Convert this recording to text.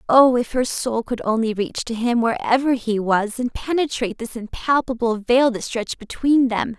Oh, if her soul could only reach to him wherever he was and penetrate this impalpable veil that stretched between them.